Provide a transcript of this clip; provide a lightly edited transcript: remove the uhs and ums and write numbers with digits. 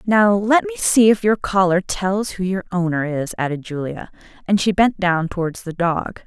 "Now, let me see if your collar tells who your owner is," added Julia, and she bent down towards the dog.